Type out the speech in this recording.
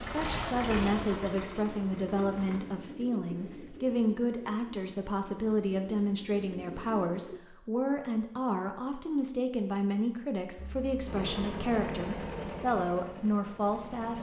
Such clever methods of expressing the development of feeling, giving good actors the possibility of demonstrating their powers, were and are often mistaken by many critics for the expression of character. Fellow North Falstaff